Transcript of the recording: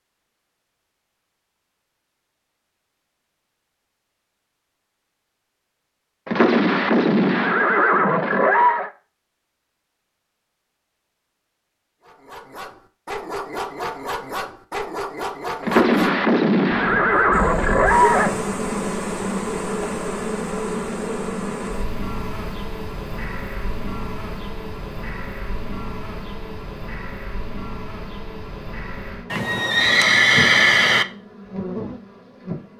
(no speech)